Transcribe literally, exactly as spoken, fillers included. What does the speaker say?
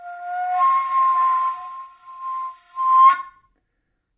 (no speech)